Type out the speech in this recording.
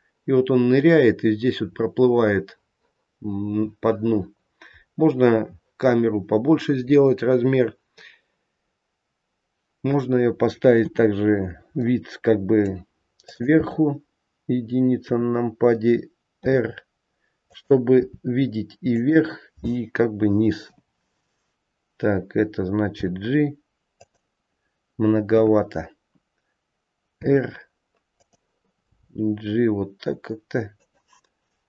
И вот он ныряет, и здесь вот проплывает по дну. Можно камеру побольше сделать размер. Можно ее поставить также вид как бы сверху, единица на нампаде R, чтобы видеть и вверх, и как бы низ. Так, это значит G. Многовато. R. G вот так как-то.